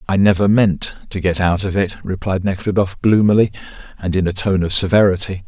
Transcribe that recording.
"I never meant to get out of it," replied Nekhludoff gloomily, and in a tone of severity.